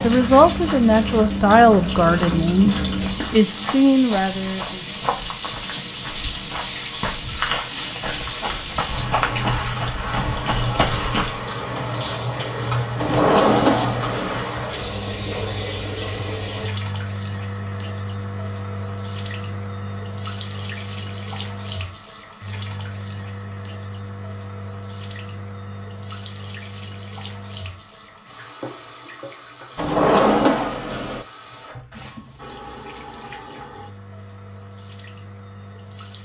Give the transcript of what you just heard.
The result of the naturalist style of gardening is seen rather